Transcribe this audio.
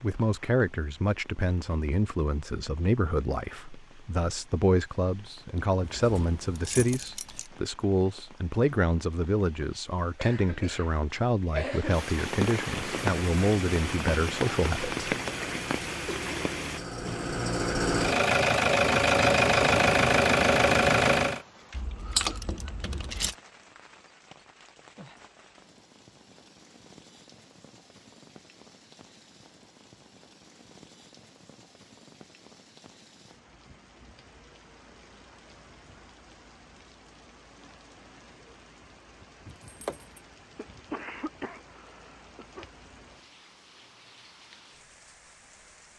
With most characters, much depends on the influences of neighborhood life. Thus, the boys' clubs and college settlements of the cities, the schools, and playgrounds of the villages are tending to surround child life with healthier conditions that will mold it into better social habits.